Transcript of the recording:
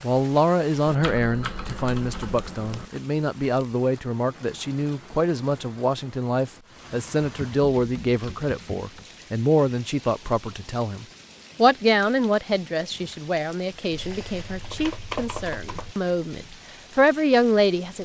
While Laura is on her errand to find Mr. Buckstone, it may not be out of the way to remark that she knew quite as much of Washington life as Senator Dilworthy gave her credit for, and more than she thought proper to tell him. What gown and what headdress she should wear on the occasion became her chief concern. For every young lady has